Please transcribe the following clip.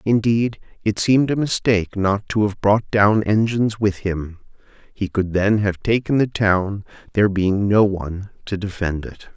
Indeed, it seemed a mistake not to have brought down engines with him. He could then have taken the town, there being no one to defend it.